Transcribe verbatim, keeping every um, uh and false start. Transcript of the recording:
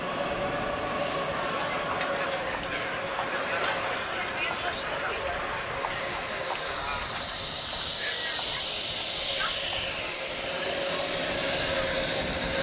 (no speech)